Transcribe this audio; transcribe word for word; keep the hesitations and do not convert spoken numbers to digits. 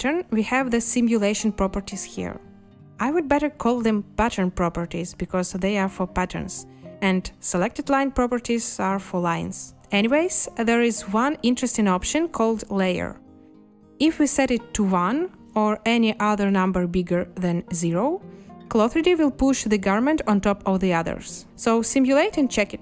Turn, we have the simulation properties here. I would better call them pattern properties because they are for patterns, and selected line properties are for lines. Anyways, there is one interesting option called layer. If we set it to one or any other number bigger than zero, Cloth three D will push the garment on top of the others. So simulate and check it.